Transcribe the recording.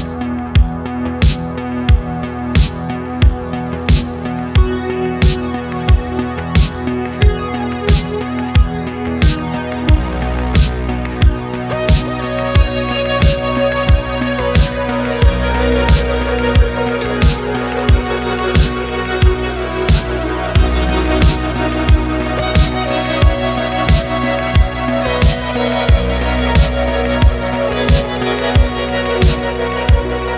(no speech)